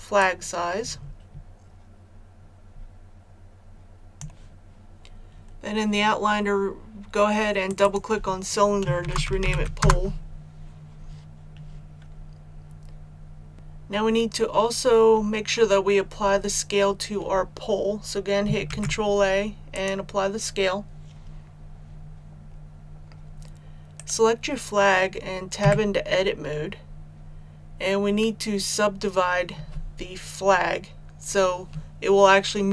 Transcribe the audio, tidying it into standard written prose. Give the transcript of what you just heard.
flag size. Then in the outliner, go ahead and double click on cylinder and just rename it pole. Now we need to also make sure that we apply the scale to our pole. So again, hit Ctrl A and apply the scale. Select your flag and tab into edit mode. And we need to subdivide the flag so it will actually